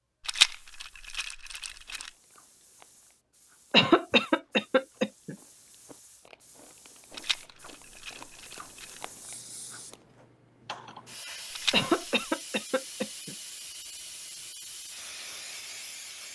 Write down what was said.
(no speech)